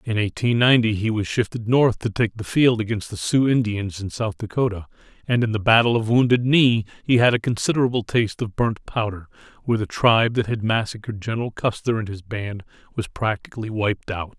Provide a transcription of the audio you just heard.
In 1890, he was shifted north to take the field against the Sioux Indians in South Dakota, and in the Battle of Wounded Knee, he had a considerable taste of burnt powder, where the tribe that had massacred General Custer and his band was practically wiped out.